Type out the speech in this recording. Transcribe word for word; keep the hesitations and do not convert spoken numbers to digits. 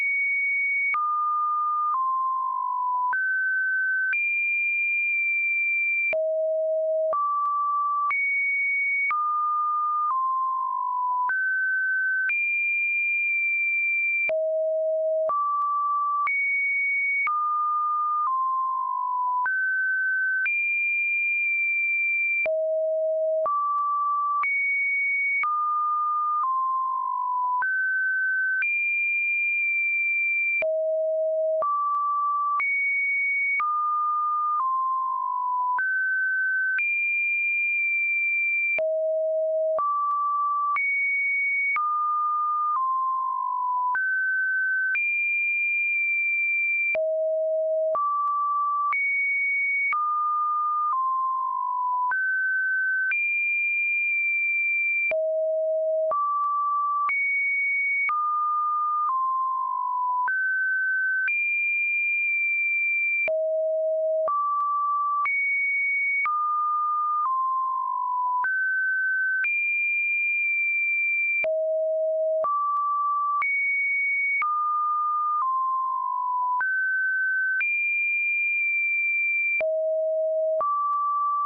(no speech)